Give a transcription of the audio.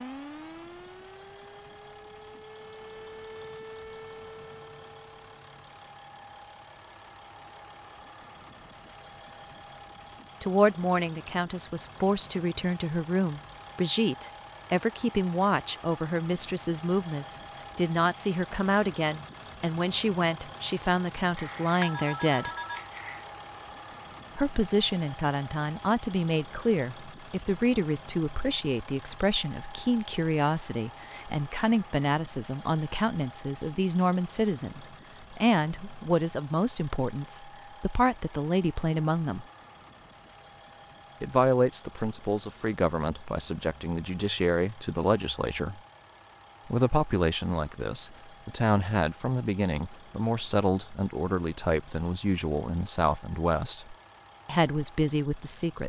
Toward morning the Countess was forced to return to her room. Brigitte, ever keeping watch over her mistress's movements, did not see her come out again, and when she went, she found the Countess lying there dead. Her position in Carentan ought to be made clear if the reader is to appreciate the expression of keen curiosity and cunning fanaticism on the countenances of these Norman citizens, and, what is of most importance, the part that the lady played among them. It violates the principles of free government by subjecting the judiciary to the legislature. With a population like this, the town had from the beginning a more settled and orderly type than was usual in the south and west. Head was busy with the secret